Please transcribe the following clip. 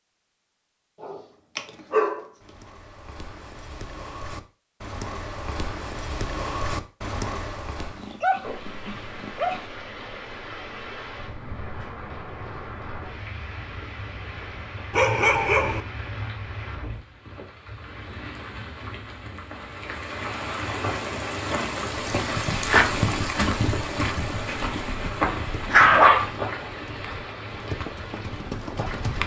(no speech)